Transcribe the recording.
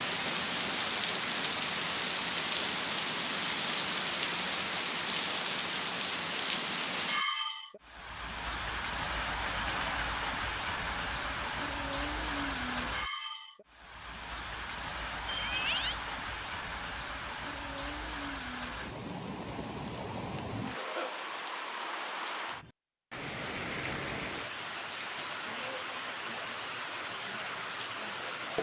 (no speech)